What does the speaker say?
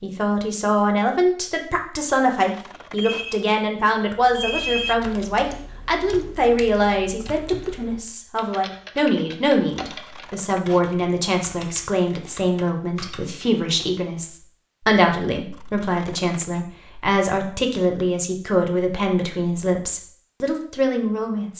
He thought he saw an elephant that practised on a fife. He looked again and found it was a letter from his wife. At length I realise he said the bitterness of life. No need, the sub-warden and the Chancellor exclaimed at the same moment with feverish eagerness. Undoubtedly, replied the Chancellor, as articulately as he could with a pen between his lips. Little thrilling romance